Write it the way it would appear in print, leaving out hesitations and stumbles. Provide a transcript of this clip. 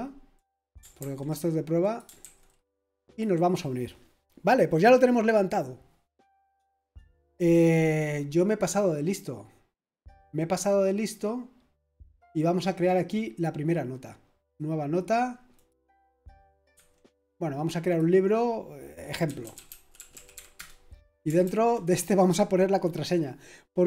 porque como esto es de prueba, y nos vamos a unir. Vale, pues ya lo tenemos levantado. Yo me he pasado de listo. Y vamos a crear aquí la primera nota. Nueva nota. Bueno, vamos a crear un libro, ejemplo. Y dentro de este vamos a poner la contraseña.